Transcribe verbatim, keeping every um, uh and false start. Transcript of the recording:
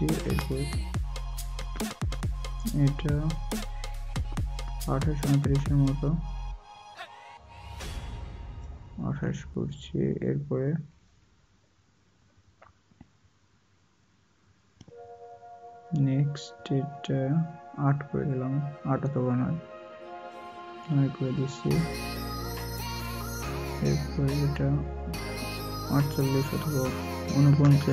এটা আঠাশ উনত্রিশের মতো আঠাশ করছি। এরপরে নেক্সট এটা আট করে দিলাম, আট অথবা নয় নয় করে দিচ্ছি। এরপরে এটা আটচল্লিশ অথবা উনপঞ্চাশ